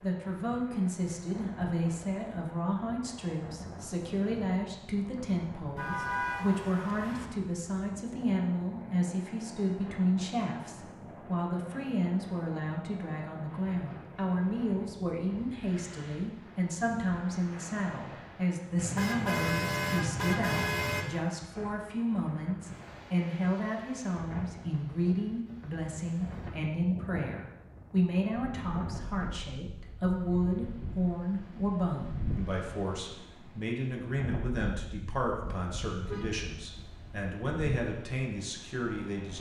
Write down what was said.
The travois consisted of a set of rawhide strips securely lashed to the tent poles, which were harnessed to the sides of the animal as if he stood between shafts, while the free ends were allowed to drag on the ground. Our meals were eaten hastily and sometimes in the saddle. As the sun arose, he stood up just for a few moments and held out his arms in greeting, blessing, and in prayer. We made our tops heart-shaped, of wood, horn, or bone. And by force made an agreement with them to depart upon certain conditions. And when they had obtained the security they desired,